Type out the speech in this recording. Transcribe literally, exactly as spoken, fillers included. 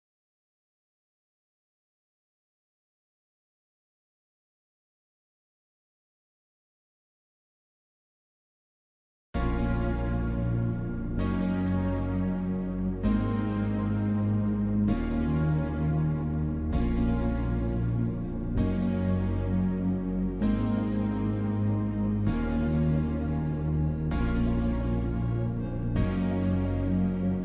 (no speech)